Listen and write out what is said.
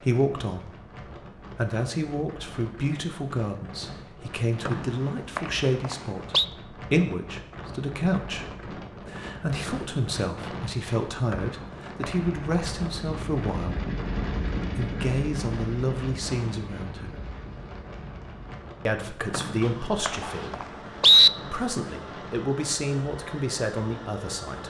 He walked on, and as he walked through beautiful gardens, he came to a delightful shady spot, in which stood a couch. And he thought to himself, as he felt tired, that he would rest himself for a while and gaze on the lovely scenes around him. The advocates for the imposture theory. Presently, it will be seen what can be said on the other side.